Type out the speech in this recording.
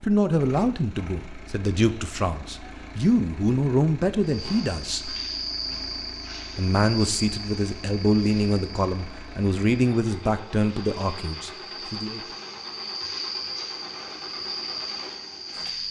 should not have allowed him to go, said the Duke to Franz. You who know Rome better than he does. A man was seated with his elbow leaning on the column and was reading with his back turned to the arcades.